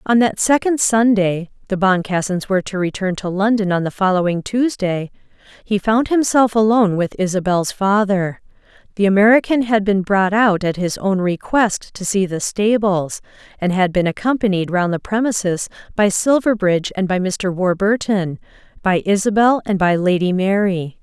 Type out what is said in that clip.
On that second Sunday, the Boncassens were to return to London on the following Tuesday. He found himself alone with Isabel's father. The American had been brought out at his own request to see the stables, and had been accompanied round the premises by Silverbridge and by Mr. Warburton, by Isabel and by Lady Mary.